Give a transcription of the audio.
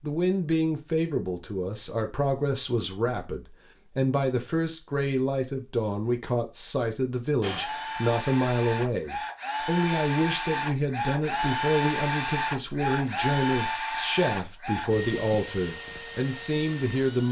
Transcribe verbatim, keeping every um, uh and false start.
The wind being favorable to us, our progress was rapid, and by the first gray light of dawn we caught sight of the village not a mile away. Only I wish that we had done it before we undertook this weary journey, shaft before the altar, and seemed to hear the